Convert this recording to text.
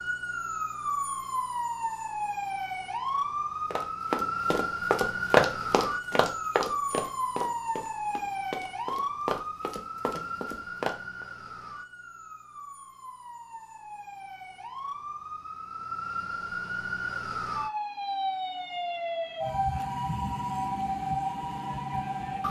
(no speech)